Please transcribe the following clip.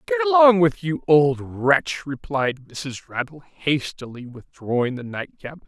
"Get along with you, old wretch," replied Mrs. Rattle, hastily withdrawing the nightcap.